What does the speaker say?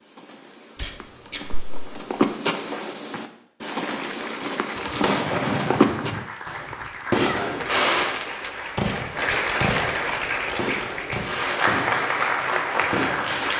(no speech)